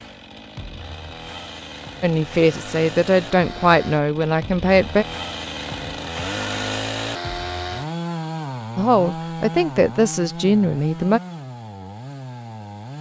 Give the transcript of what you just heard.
Only fair to say that I don't quite know when I can pay it back. Oh, I think that this is genuinely the most